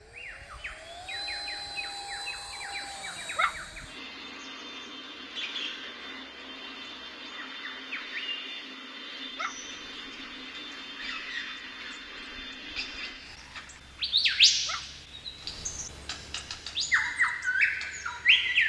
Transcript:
(no speech)